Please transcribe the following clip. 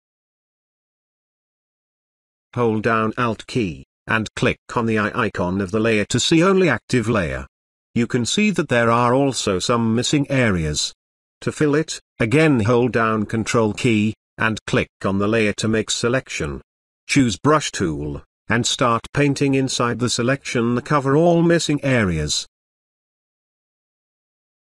Hold down Alt key, and click on the eye icon of the layer to see only active layer. You can see that there are also some missing areas. To fill it, again hold down Ctrl key, and click on the layer to make selection. Choose Brush tool, and start painting inside the selection to cover all missing areas.